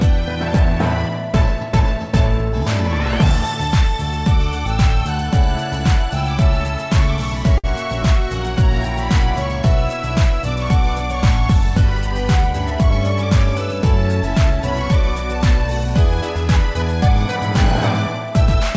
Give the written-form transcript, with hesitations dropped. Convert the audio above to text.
(no speech)